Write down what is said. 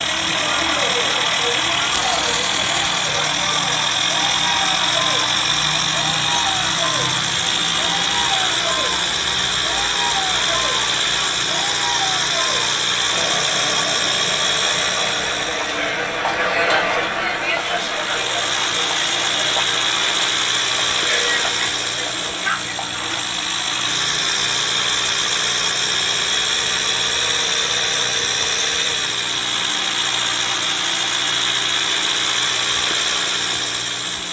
(no speech)